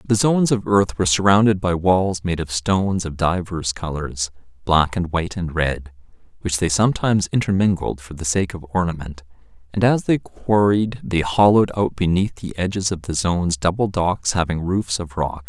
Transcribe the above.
The zones of Earth were surrounded by walls made of stones of diverse colors, black and white and red, which they sometimes intermingled for the sake of ornament. And as they quarried, they hollowed out beneath the edges of the zones double docks having roofs of rock,